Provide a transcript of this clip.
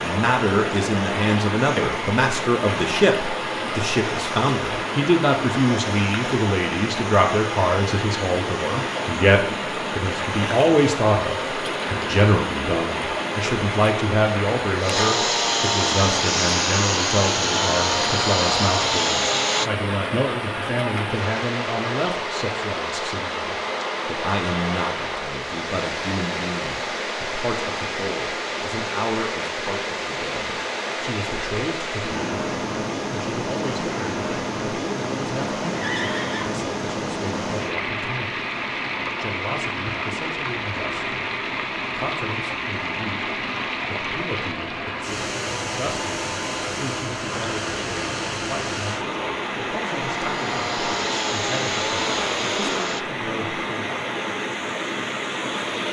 Matter is in the hands of another, the master of the ship. The ship is founded. He did not refuse leave for the ladies to drop their cards at his hall door, and yet it is to be always thought of, and generally done. I shouldn't like to have the altar lever. It was thus that men generally felt it are the flawless mouthful. I do not know that the family can have any on the left such flasks in them. But I am not a family, but a human being, a part of the whole, as an hour is part of the day. She was betrothed to the Lord. She had always been married. Generosity essentially injustice. Confidence may be weak, but humility exists. Justice is to be added to the life of the culture is talking about insanity.